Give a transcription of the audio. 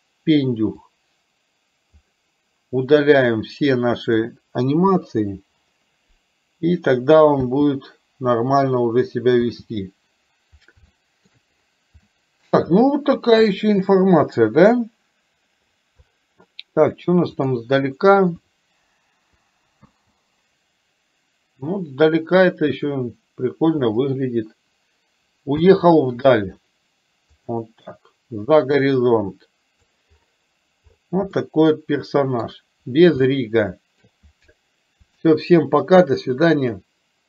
пендюх. Удаляем все наши анимации. И тогда он будет нормально уже себя вести. Так, ну вот такая еще информация, да? Так, что у нас там сдалека? Ну, сдалека это еще прикольно выглядит. Уехал вдаль. Вот так. За горизонт. Вот такой вот персонаж. Без рига. Все, всем пока, до свидания.